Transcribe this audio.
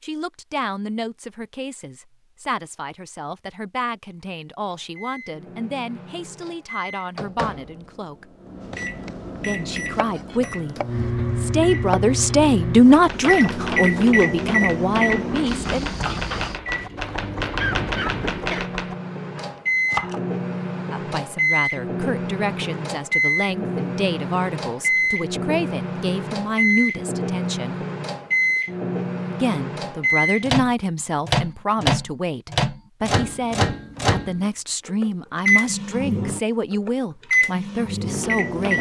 She looked down the notes of her cases, satisfied herself that her bag contained all she wanted, and then hastily tied on her bonnet and cloak. Then she cried quickly, "Stay, brother, stay! Do not drink, or you will become a wild beast and..." By some rather curt directions as to the length and date of articles, to which Craven gave the minutest attention. Again, the brother denied himself and promised to wait. But he said, "At the next stream I must drink, say what you will. My thirst is so great."